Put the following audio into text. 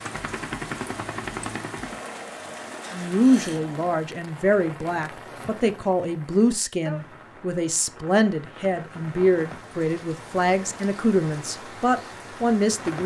Unusually large and very black, what they call a blue skin, with a splendid head and beard braided with flags and accoutrements, but one missed the